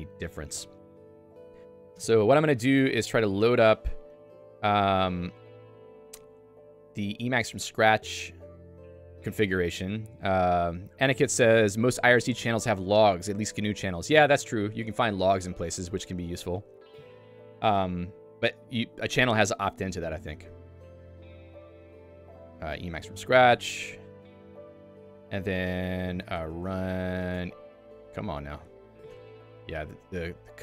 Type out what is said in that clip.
difference. So what I'm going to do is try to load up the Emacs from scratch configuration. Aniket says most IRC channels have logs, at least GNU channels. Yeah, that's true. You can find logs in places, which can be useful. But a channel has to opt into that, I think. Emacs from scratch. And then run... Come on now. Yeah, the